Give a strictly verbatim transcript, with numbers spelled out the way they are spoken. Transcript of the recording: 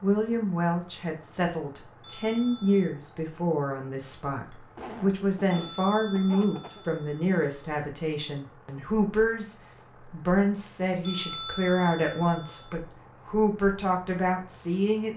William Welch had settled ten years before on this spot, which was then far removed from the nearest habitation. And Hooper's, Burns said he should clear out at once, but Hooper talked about seeing it